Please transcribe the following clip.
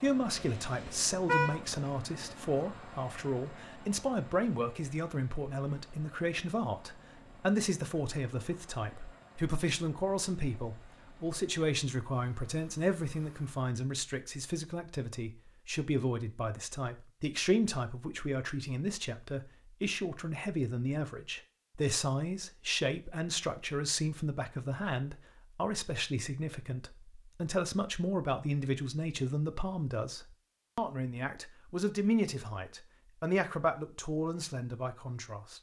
Pure muscular type seldom makes an artist, for, after all, inspired brain work is the other important element in the creation of art. And this is the forte of the fifth type. Superficial and quarrelsome people, all situations requiring pretense and everything that confines and restricts his physical activity should be avoided by this type. The extreme type of which we are treating in this chapter is shorter and heavier than the average. Their size, shape and structure as seen from the back of the hand are especially significant and tell us much more about the individual's nature than the palm does. The partner in the act was of diminutive height and the acrobat looked tall and slender by contrast.